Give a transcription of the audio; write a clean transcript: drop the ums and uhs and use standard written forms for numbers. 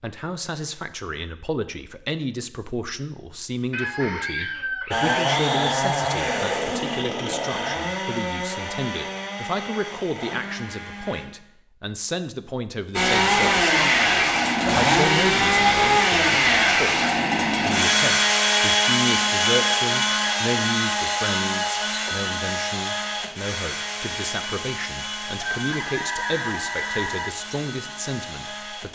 and how satisfactory an apology for any disproportion or seeming deformity if we can show the necessity of that particular construction for the use intended. If I can record the actions of the point and send the point over the same surface afterwards, I show no reason why the point in the attempt whose genius deserts him, no need for friends, no invention, no hope, give disapprobation, and communicate to every spectator the strongest sentiment